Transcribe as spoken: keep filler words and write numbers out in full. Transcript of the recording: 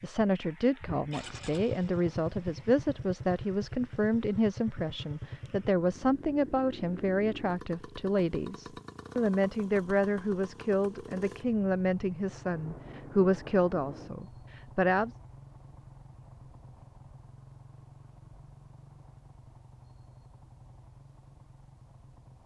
The senator did call next day, and the result of his visit was that he was confirmed in his impression that there was something about him very attractive to ladies. Lamenting their brother who was killed, and the king lamenting his son who was killed also. But Ab